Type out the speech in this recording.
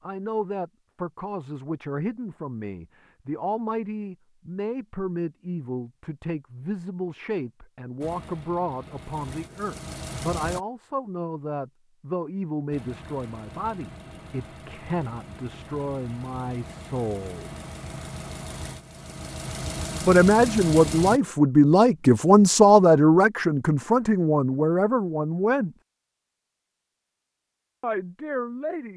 I know that, for causes which are hidden from me, the Almighty may permit evil to take visible shape and walk abroad upon the earth. But I also know that, though evil may destroy my body, it cannot destroy my soul. But imagine what life would be like if one saw that erection confronting one wherever one went. My dear lady,